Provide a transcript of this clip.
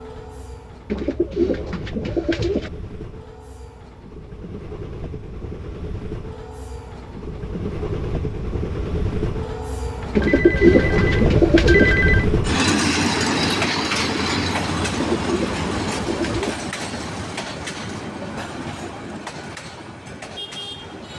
(no speech)